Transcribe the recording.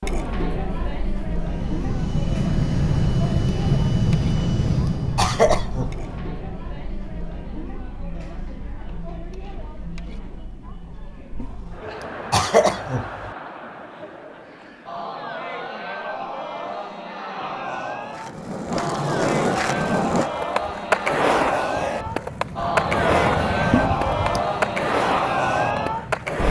(no speech)